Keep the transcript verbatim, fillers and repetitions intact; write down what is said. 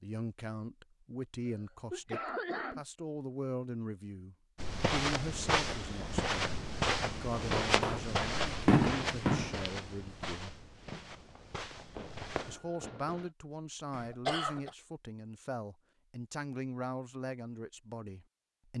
The young count, witty and caustic, passed all the world in review. Even herself was not spared, regarded as a beneath his share of ridicule. His horse bounded to one side, losing its footing, and fell, entangling Raoul's leg under its body.